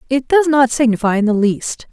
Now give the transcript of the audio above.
It does not signify in the least.